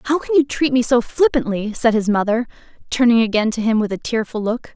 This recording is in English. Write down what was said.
"How can you treat me so flippantly?" said his mother, turning again to him with a tearful look.